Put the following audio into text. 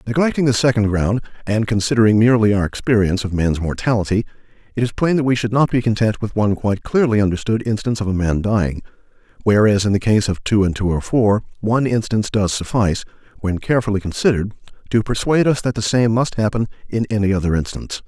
Neglecting the second ground, and considering merely our experience of man's mortality, it is plain that we should not be content with one quite clearly understood instance of a man dying. Whereas in the case of 2 and 2 are 4, one instance does suffice, when carefully considered, to persuade us that the same must happen in any other instance.